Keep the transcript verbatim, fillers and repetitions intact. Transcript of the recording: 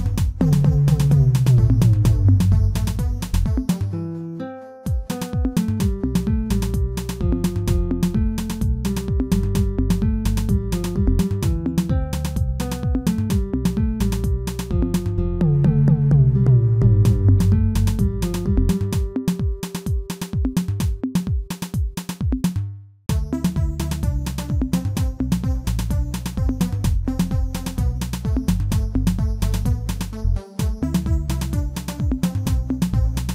(no speech)